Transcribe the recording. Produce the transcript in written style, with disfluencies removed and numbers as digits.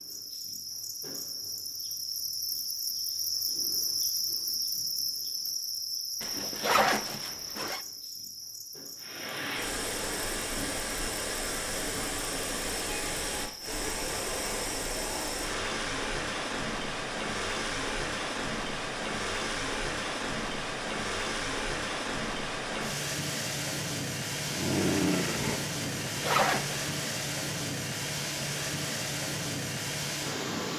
(no speech)